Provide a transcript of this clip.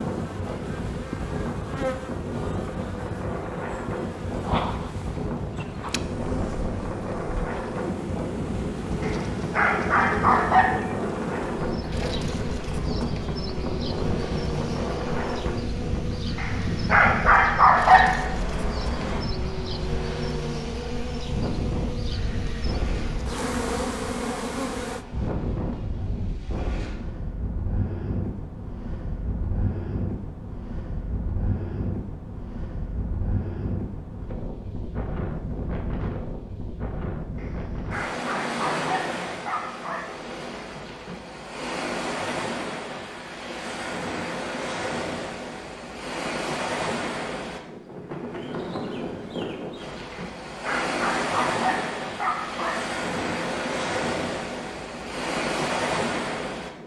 (no speech)